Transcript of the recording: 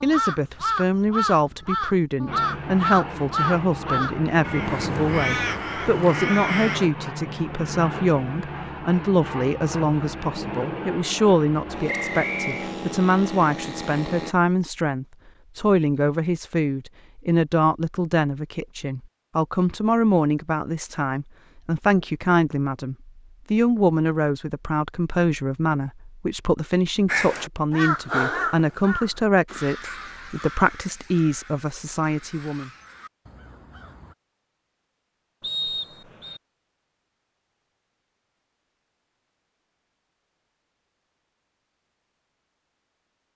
Elizabeth was firmly resolved to be prudent and helpful to her husband in every possible way. But was it not her duty to keep herself young and lovely as long as possible? It was surely not to be expected that a man's wife should spend her time and strength toiling over his food in a dark little den of a kitchen. "I'll come tomorrow morning about this time, and thank you kindly, madam." The young woman arose with a proud composure of manner, which put the finishing touch upon the interview, and accomplished her exit with the practised ease of a society woman.